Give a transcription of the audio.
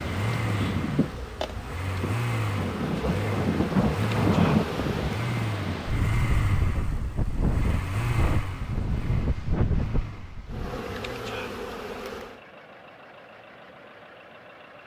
(no speech)